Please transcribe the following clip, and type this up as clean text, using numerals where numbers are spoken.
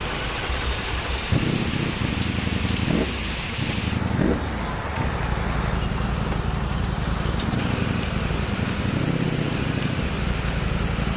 (no speech)